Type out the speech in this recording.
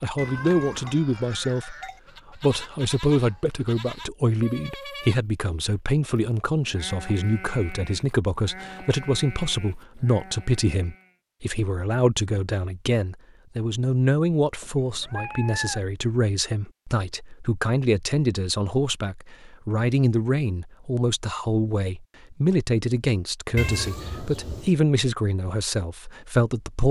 I hardly know what to do with myself, but I suppose I'd better go back to Oileymead." He had become so painfully unconscious of his new coat and his knickerbockers that it was impossible not to pity him. If he were allowed to go down again, there was no knowing what force might be necessary to raise him. Knight, who kindly attended us on horseback, riding in the rain almost the whole way, militated against courtesy, but even Mrs. Greenough herself felt that the poor